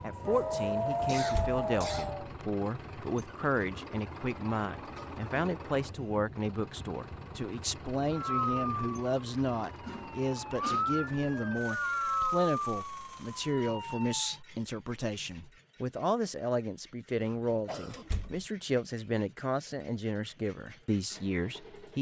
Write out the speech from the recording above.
At 14 he came to Philadelphia, poor, but with courage and a quick mind, and found a place to work in a bookstore. To explain to him who loves not is but to give him the more plentiful material for misinterpretation. With all this elegance befitting royalty, Mr. Childs has been a constant and generous giver these years.